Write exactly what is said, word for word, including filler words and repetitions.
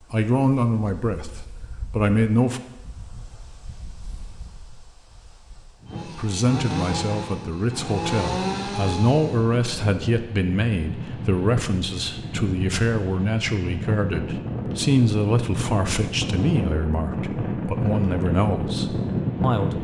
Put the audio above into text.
I groaned under my breath, but I made no f presented myself at the Ritz Hotel. As no arrest had yet been made, the references to the affair were naturally guarded. Seems a little far-fetched to me, I remarked, but one never knows. Mild.